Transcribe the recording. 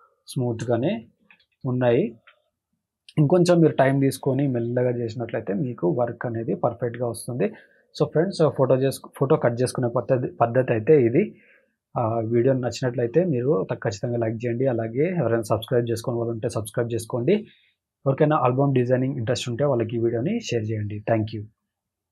స్మూత్గానే ఉన్నాయి. ఇంకొంచెం మీరు టైం తీసుకొని మెల్లగా చేసినట్లయితే మీకు వర్క్ అనేది పర్ఫెక్ట్గా వస్తుంది. సో ఫ్రెండ్స్, ఫోటో కట్ చేసుకునే పద్ధతి అయితే ఇది. వీడియో నచ్చినట్లయితే మీరు ఖచ్చితంగా లైక్ చేయండి. అలాగే ఎవరైనా సబ్స్క్రైబ్ చేసుకునే వాళ్ళు ఉంటే సబ్స్క్రైబ్ చేసుకోండి. ఎవరికైనా ఆల్బమ్ డిజైనింగ్ ఇంట్రెస్ట్ ఉంటే వాళ్ళకి ఈ వీడియోని షేర్ చేయండి. Thank you.